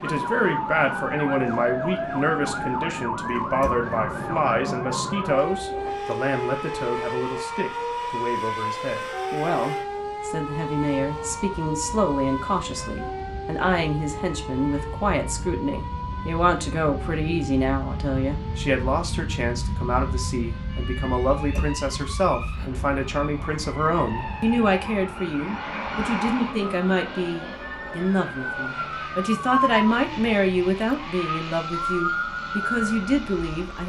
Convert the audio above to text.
It is very bad for anyone in my weak, nervous condition to be bothered by flies and mosquitoes. The lamb let the toad have a little stick to wave over his head. Well, said the heavy mayor, speaking slowly and cautiously, and eyeing his henchman with quiet scrutiny. You want to go pretty easy now, I tell you. She had lost her chance to come out of the sea and become a lovely princess herself and find a charming prince of her own. You knew I cared for you, but you didn't think I might be in love with you. But you thought that I might marry you without being in love with you, because you did believe I